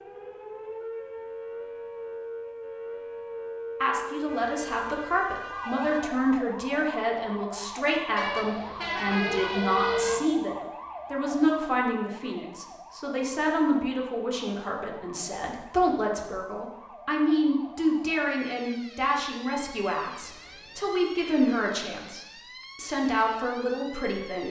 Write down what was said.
Ask you to let us have the carpet." Mother turned her dear head and looked straight at them, and did not see them. There was no finding the phoenix, so they sat on the beautiful wishing carpet and said, "Don't let's burgle. I mean, do daring and dashing rescue acts, till we've given her a chance. Sent out for little pretty things.